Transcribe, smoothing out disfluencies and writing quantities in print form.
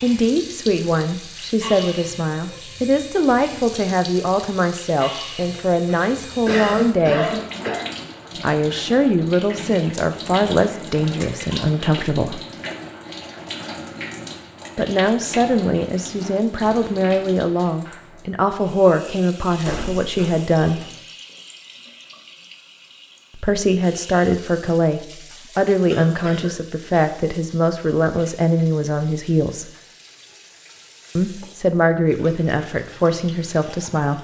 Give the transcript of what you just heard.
"Indeed, sweet one," she said with a smile, "it is delightful to have you all to myself, and for a nice whole long day. I assure you little sins are far less dangerous and uncomfortable." But now suddenly, as Suzanne prattled merrily along, an awful horror came upon her for what she had done. Percy had started for Calais, utterly unconscious of the fact that his most relentless enemy was on his heels. "Said Marguerite with an effort, forcing herself to smile.